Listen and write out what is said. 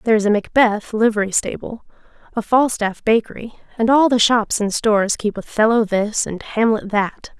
There's a Macbeth livery stable, a Falstaff bakery, and all the shops and stores keep with Fellow this and Hamlet that.